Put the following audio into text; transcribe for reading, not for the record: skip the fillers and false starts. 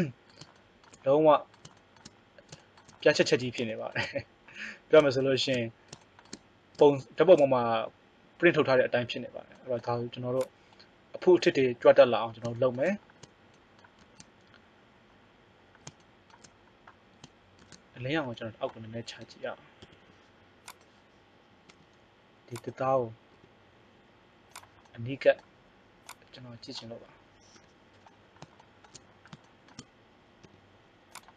လုံးဝပြချက်ချက်ကြီးဖြစ်နေပါတယ်ပြောမယ်ဆိုလို့ရှိရင်ဓာတ်ပုံပေါ်မှာ print ထုတ်ထားတဲ့အတိုင်းဖြစ်နေပါတယ်အဲ့တော့ဒါကိုကျွန်တော်တို့အဖုအထစ်တွေကြွတက်လာအောင်ကျွန်တော်လုပ်မယ်အလင်းအောင်ကိုကျွန်တော်အောက်ကနေနဲ့ချကြည့်ရအောင်ဒီတသားကိုအနိကကျွန်တော်ကြည့်ချင်လို့ပါ